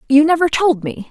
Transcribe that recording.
You never told me.